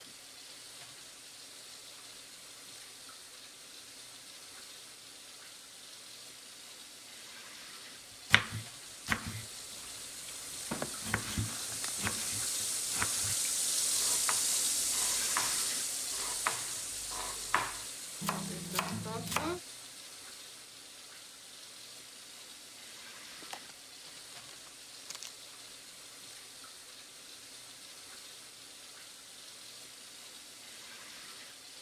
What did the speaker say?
(no speech)